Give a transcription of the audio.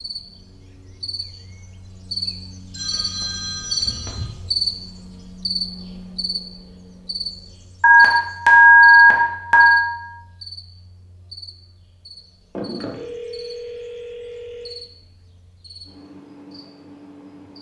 (no speech)